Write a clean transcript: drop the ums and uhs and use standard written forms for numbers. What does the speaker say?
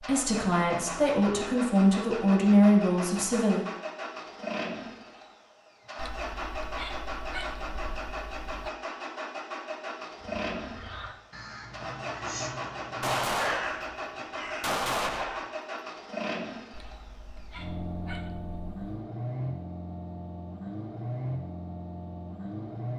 As to clients, they ought to conform to the ordinary rules of civility.